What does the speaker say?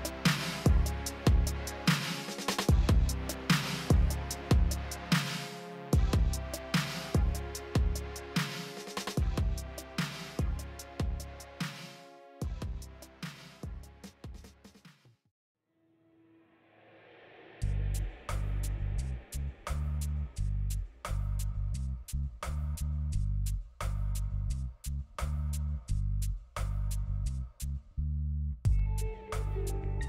(no speech)